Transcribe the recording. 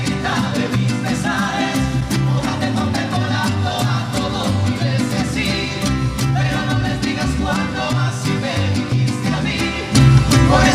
(no speech)